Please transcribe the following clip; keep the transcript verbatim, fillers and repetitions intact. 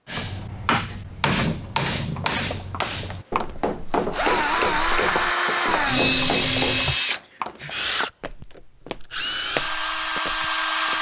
(no speech)